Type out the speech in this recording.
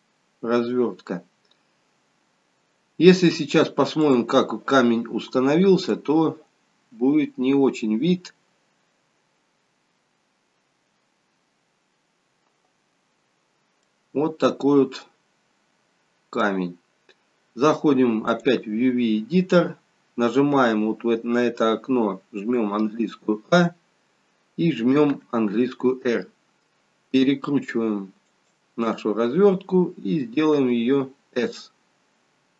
развертка. Если сейчас посмотрим, как камень установился, то будет не очень вид. Вот такой вот камень. Заходим опять в UV Editor. Нажимаем вот на это окно, жмем английскую А и жмем английскую R. Перекручиваем нашу развертку и сделаем ее S.